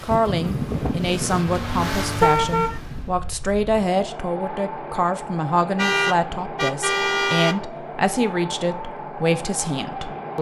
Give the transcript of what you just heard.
Carling, in a somewhat pompous fashion, walked straight ahead toward the carved mahogany flat-top desk and, as he reached it, waved his hand.